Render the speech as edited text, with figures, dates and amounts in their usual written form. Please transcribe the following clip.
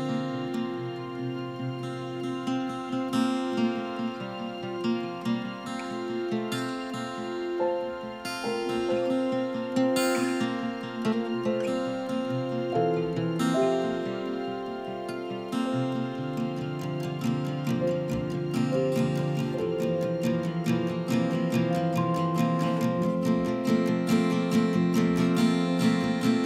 (no speech)